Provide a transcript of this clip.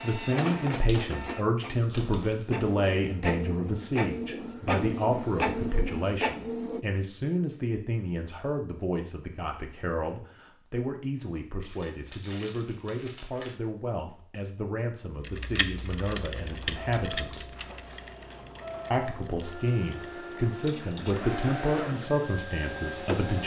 The same impatience urged him to prevent the delay and danger of a siege by the offer of a capitulation, and as soon as the Athenians heard the voice of the Gothic herald, they were easily persuaded to deliver the greatest part of their wealth as the ransom of the city of Minerva and its inhabitants. A practicable scheme consistent with the temper and circumstances of a